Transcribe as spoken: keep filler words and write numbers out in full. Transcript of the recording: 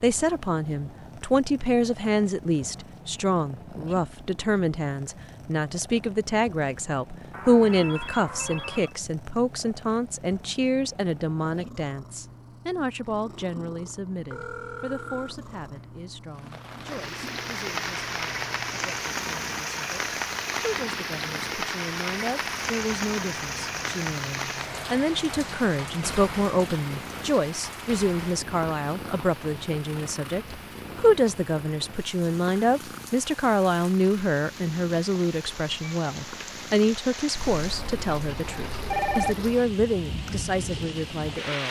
They set upon him, twenty pairs of hands at least, strong, rough, determined hands, not to speak of the tagrag's help, who went in with cuffs and kicks and pokes and taunts and cheers and a demonic dance. And Archibald generally submitted, for the force of habit is strong. Joyce, resuming his power, who was the governor's putting in mind of? There was no difference, she murmured. And then she took courage and spoke more openly. Joyce, resumed Miss Carlyle, abruptly changing the subject, who does the governess put you in mind of? Mister Carlyle knew her and her resolute expression well, and he took his course to tell her the truth. Is that we are living, decisively replied the Earl.